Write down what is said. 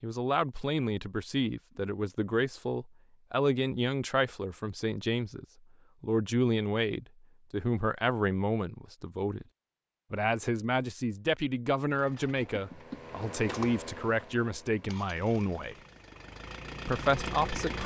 he was allowed plainly to perceive that it was the graceful, elegant young trifler from St. James's, Lord Julian Wade, to whom her every moment was devoted. But as His Majesty's Deputy Governor of Jamaica, I'll take leave to correct your mistake in my own way. Professed opposite